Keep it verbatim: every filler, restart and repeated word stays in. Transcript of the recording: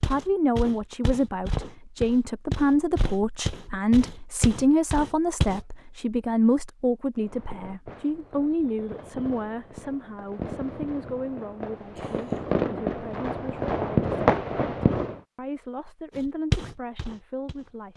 Hardly knowing what she was about, Jane took the pan to the porch and, seating herself on the step, she began most awkwardly to pare. Jane only knew that somewhere, somehow, something was going wrong with Ashley, and her presence was required to set it right. Her eyes lost their indolent expression and filled with life